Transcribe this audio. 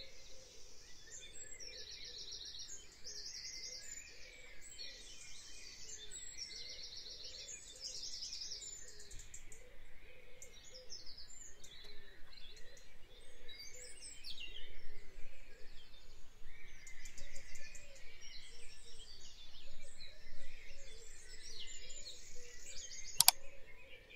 (no speech)